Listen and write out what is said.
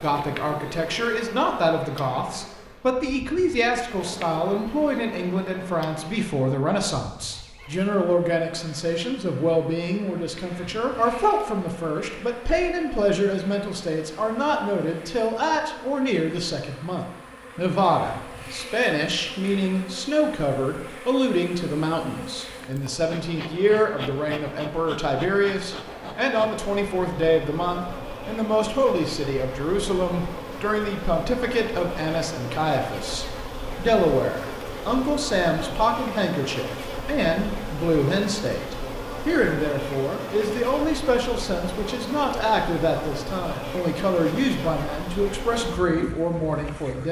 Gothic architecture is not that of the Goths, but the ecclesiastical style employed in England and France before the Renaissance. General organic sensations of well-being or discomfiture are felt from the first, but pain and pleasure as mental states are not noted till at or near the second month. Nevada, Spanish meaning snow-covered, alluding to the mountains. In the 17th year of the reign of Emperor Tiberius, and on the 24th day of the month, in the most holy city of Jerusalem, during the pontificate of Annas and Caiaphas. Delaware, Uncle Sam's pocket handkerchief, and blue hen state. Hearing, therefore, is the only special sense which is not active at this time, only color used by men to express grief or mourning for the dead.